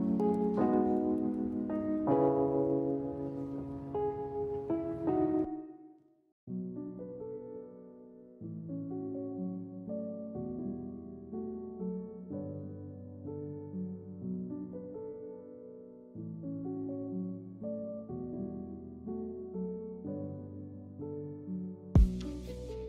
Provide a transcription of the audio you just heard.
(no speech)